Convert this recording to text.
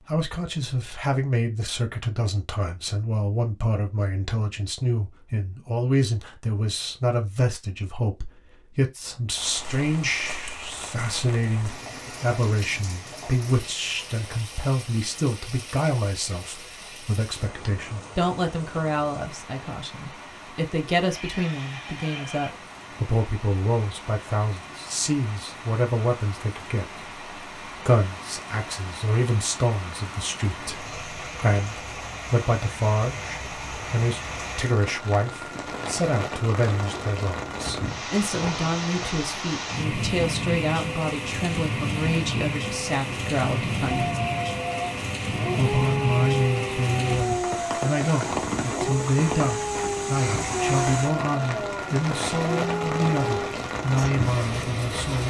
I was conscious of having made the circuit a dozen times, and while one part of my intelligence knew in all reason there was not a vestige of hope, yet some strange, fascinating aberration bewitched and compelled me still to beguile myself with expectation. Don't let them corral us, I caution. If they get us between them, the game is up. The poor people rose by thousands, seized whatever weapons they could get. Guns, axes, or even stones of the street. And, led by Defarge and his tiggerish wife, set out to avenge their wrongs. Instantly Don leaped to his feet, and with tail straight out and body trembling from rage, he uttered a savage growl of defiance. Upon my name, and I know, until they die, I shall be more honored than the soul of the other, and I am honored than the soul